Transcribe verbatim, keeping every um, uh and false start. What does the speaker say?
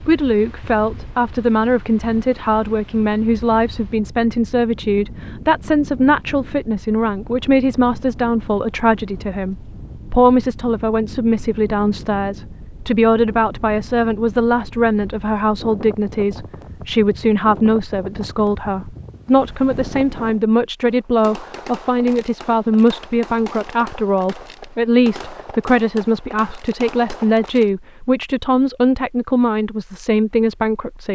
Guidelouque felt, after the manner of contented, hard-working men whose lives have been spent in servitude, that sense of natural fitness in rank which made his master's downfall a tragedy to him. Poor Missus Tulliver went submissively downstairs. To be ordered about by a servant was the last remnant of her household dignities. She would soon have no servant to scold her. Not come at the same time the much-dreaded blow of finding that his father must be a bankrupt after all. At least, the creditors must be asked to take less than their due, which to Tom's untechnical mind was the same thing as bankruptcy.